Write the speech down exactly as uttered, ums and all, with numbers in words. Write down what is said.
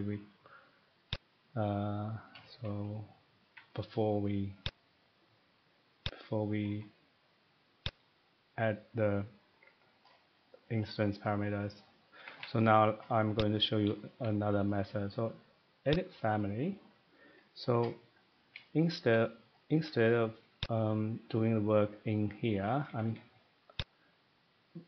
with. Uh, so before we before we add the instance parameters, so now I'm going to show you another method. So edit family. So instead instead of um, doing the work in here, I'm